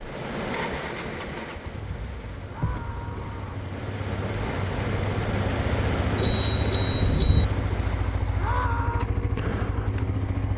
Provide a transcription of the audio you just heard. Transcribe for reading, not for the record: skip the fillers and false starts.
(no speech)